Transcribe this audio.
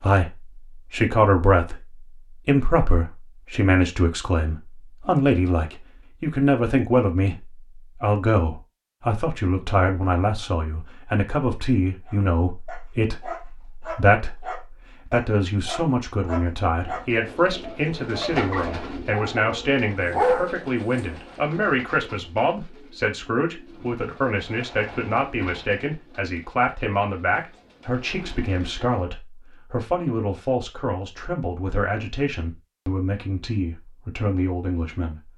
She caught her breath. "Improper," she managed to exclaim. "Unladylike. You can never think well of me. I'll go. I thought you looked tired when I last saw you, and a cup of tea, you know, that does you so much good when you're tired." He had frisked into the sitting room, and was now standing there, perfectly winded. "A Merry Christmas, Bob," said Scrooge, with an earnestness that could not be mistaken, as he clapped him on the back. Her cheeks became scarlet. Her funny little false curls trembled with her agitation. "We were making tea," returned the old Englishman.